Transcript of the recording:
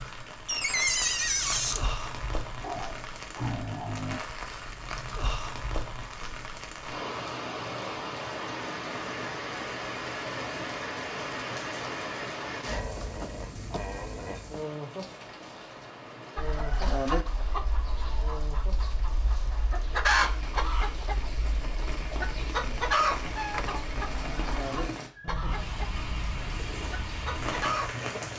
(no speech)